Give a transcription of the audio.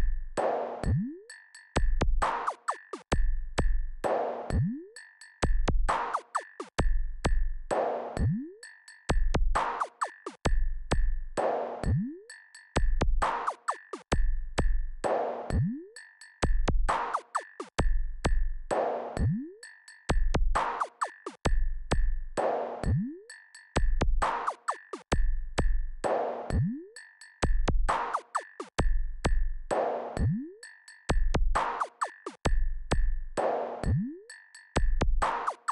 (no speech)